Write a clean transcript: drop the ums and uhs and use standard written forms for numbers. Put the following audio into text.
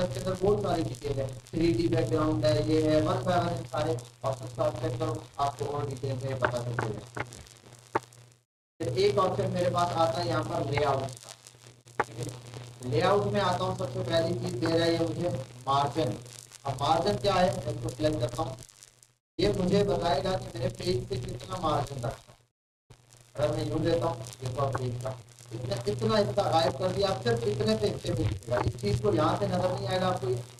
के अंदर बहुत सारी डिटेल है, 3D बैकग्राउंड है, ये है, 1 बाय 1 सारे ऑप्शन का चेक करो, आपको और डिटेल में पता चल जाएगा। फिर एक ऑप्शन मेरे पास आता है यहाँ पर लेआउट का, ठीक है। लेआउट में आता हूँ, सबसे पहली चीज दे रहा है ये मुझे मार्जिन। अब मार्जिन क्या है, मैं इसको सिलेक्ट करता हूँ, ये मुझे बताएगा कि मेरे पेज पे कितना मार्जिन रखना है। अगर मैं यूँ लेता हूँ देखो पेज का इसने इतना इसका गायब कर दिया, आप सिर्फ इतने पे हिस्से पे दिखेगा, इस चीज़ को यहाँ से नजर नहीं आएगा आपको,